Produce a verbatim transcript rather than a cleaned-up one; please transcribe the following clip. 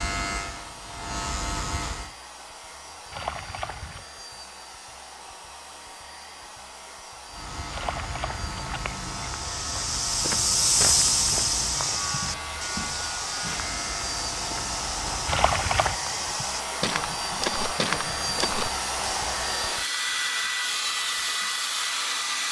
(no speech)